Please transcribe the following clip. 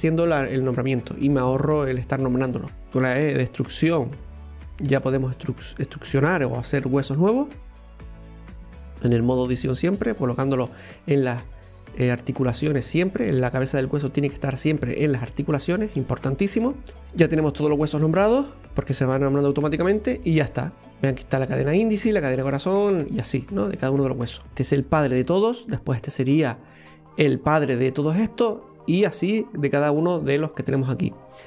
haciendo el nombramiento y me ahorro el estar nombrándolo. Con la E de destrucción ya podemos extrusionar o hacer huesos nuevos. En el modo edición siempre, colocándolo en las articulaciones siempre. En la cabeza del hueso tiene que estar siempre en las articulaciones, importantísimo. Ya tenemos todos los huesos nombrados porque se van nombrando automáticamente y ya está. Vean que está la cadena índice, la cadena corazón y así, ¿no? De cada uno de los huesos. Este es el padre de todos, después este sería el padre de todos estos y así de cada uno de los que tenemos aquí.